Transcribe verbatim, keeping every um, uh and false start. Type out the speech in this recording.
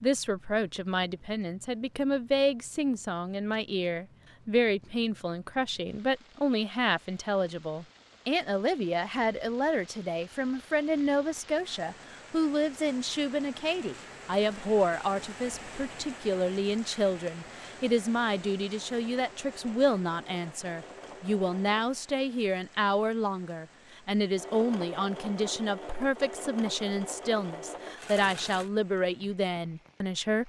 This reproach of my dependence had become a vague sing-song in my ear, very painful and crushing, but only half intelligible. Aunt Olivia had a letter today from a friend in Nova Scotia who lives in Shubenacadie. I abhor artifice, particularly in children. It is my duty to show you that tricks will not answer. You will now stay here an hour longer, and it is only on condition of perfect submission and stillness that I shall liberate you then. Punish her